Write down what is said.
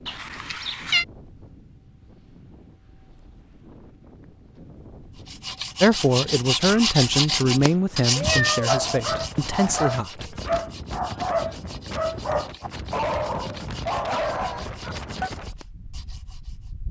Therefore it was her intention to remain with him and share his fate. Intensely hot.